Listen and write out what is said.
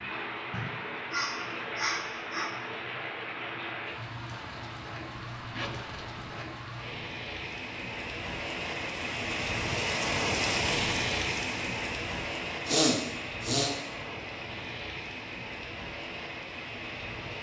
(no speech)